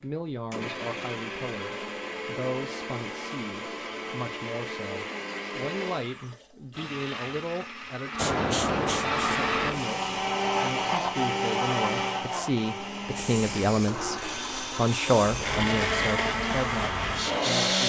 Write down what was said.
Mill yarns are highly colored, those spun at sea much more so. When light, beat in a little at a time and a teaspoonful vanilla. At sea, the king of the elements. On shore, a mere source of coconut.